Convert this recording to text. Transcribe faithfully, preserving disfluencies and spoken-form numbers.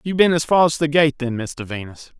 You've been as far as the gate then, Mister Venus.